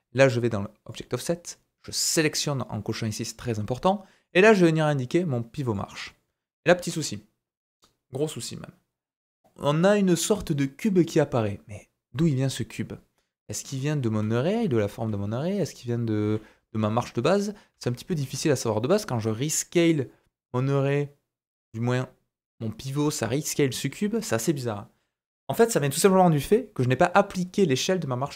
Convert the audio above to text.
Là, je vais dans le Object Offset, je sélectionne en cochant ici, c'est très important. Et là, je vais venir indiquer mon pivot marche. Et là, petit souci. Gros souci même. On a une sorte de cube qui apparaît. Mais d'où il vient ce cube? Est-ce qu'il vient de mon array, de la forme de mon array? Est-ce qu'il vient de ma marche de base? C'est un petit peu difficile à savoir de base. Quand je rescale mon array, du moins mon pivot, ça rescale ce cube, c'est assez bizarre. En fait, ça vient tout simplement du fait que je n'ai pas appliqué l'échelle de ma marche